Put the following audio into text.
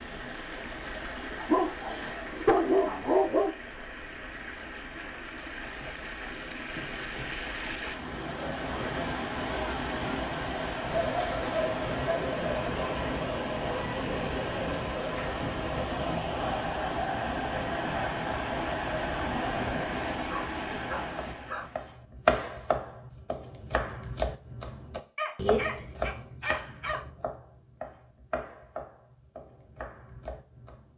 Jetzt